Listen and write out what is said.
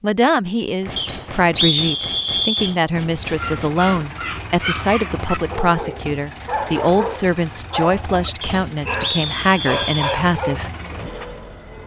"Madame, he is," cried Brigitte, thinking that her mistress was alone. At the sight of the public prosecutor, the old servant's joy-flushed countenance became haggard and impassive.